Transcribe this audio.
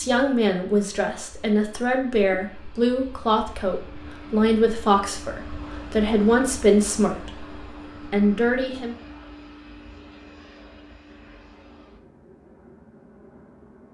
This young man was dressed in a threadbare blue cloth coat lined with fox fur that had once been smart and dirty him.